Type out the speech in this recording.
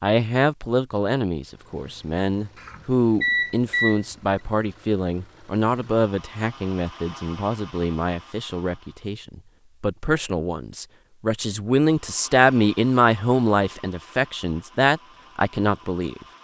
I have political enemies, of course, men who, influenced by party feeling, are not above attacking methods and possibly my official reputation, but personal ones, wretches willing to stab me in my home life and affections, that I cannot believe.